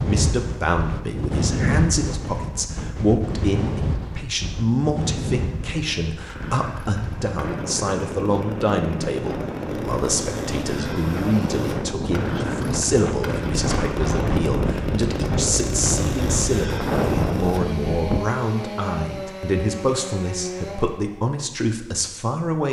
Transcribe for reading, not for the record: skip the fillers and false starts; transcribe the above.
Mr. Bounderby, with his hands in his pockets, walked in impatient mortification up and down the side of the long dining table, while the spectators greedily took in every syllable of Mrs. Piper's appeal, and at each succeeding syllable became more and more round-eyed, and in his boastfulness had put the honest truth as far away